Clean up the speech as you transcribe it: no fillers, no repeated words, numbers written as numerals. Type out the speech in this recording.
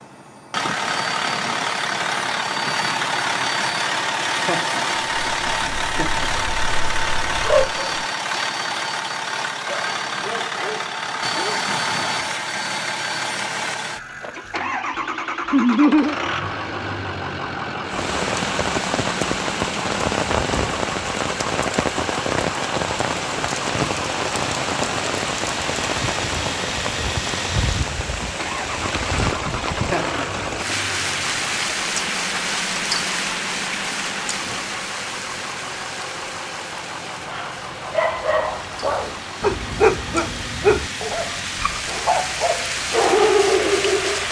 (no speech)